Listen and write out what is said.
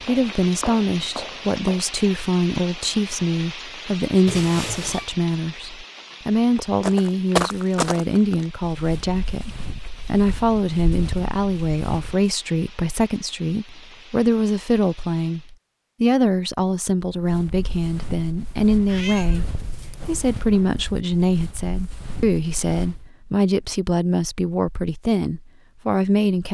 He'd have been astonished what those two fine old chiefs knew of the ins and outs of such matters. A man told me he was a real Red Indian called Red Jacket, and I followed him into an alleyway off Race Street by 2nd Street, where there was a fiddle playing. The others all assembled around Big Hand then, and in their way, they said pretty much what Genet had said. "True," he said, "my gypsy blood must be wore pretty thin, for I've made and kept